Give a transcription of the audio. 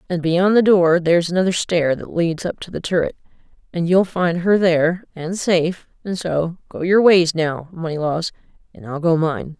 And beyond the door, there's another stair that leads up to the turret. And you'll find her there, and safe, and so go your ways now, Moneylaws, and I'll go mine.